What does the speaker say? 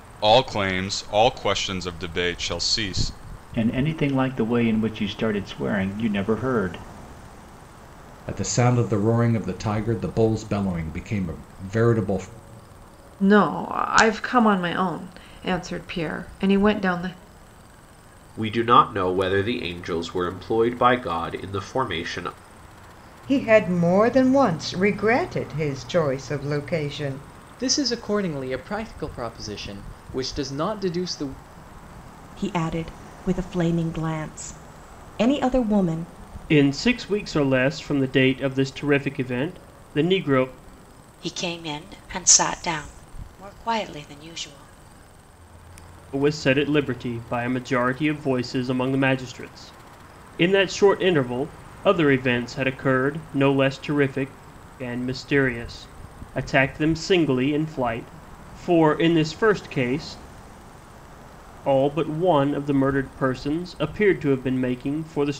All claims, all questions of debate shall cease. And anything like the way in which you started swearing, you never heard. At the sound of the roaring of the tiger, the bull's bellowing became a veritable... No, I've come on my own, answered Pierre, and he went down the... We do not know whether the angels were employed by God in the formation. He had more than once regretted his choice of location. This is accordingly a practical proposition, which does not deduce the... He added, with a flaming glance. Any other woman... In 6 weeks or less from the date of this terrific event, the Negro... He came in and sat down, more quietly than usual. ...was set at liberty by a majority of voices among the magistrates. In that short interval, other events had occurred, no less terrific and mysterious. Attacked them singly in flight, for in this first case, all but one of the murdered persons appeared to have been making for the